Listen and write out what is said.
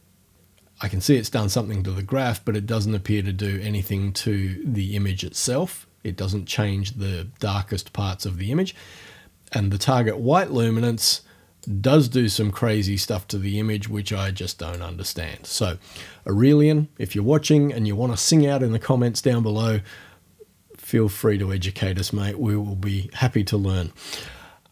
I can see it's done something to the graph, but it doesn't appear to do anything to the image itself. It doesn't change the darkest parts of the image. And the target white luminance does do some crazy stuff to the image, which I just don't understand. So Aurelian, if you're watching and you want to sing out in the comments down below, feel free to educate us, mate. We will be happy to learn.